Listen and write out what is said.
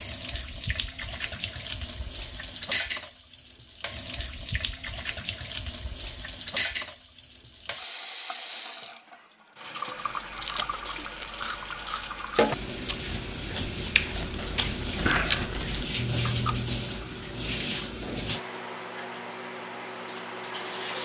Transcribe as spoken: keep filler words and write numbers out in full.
(no speech)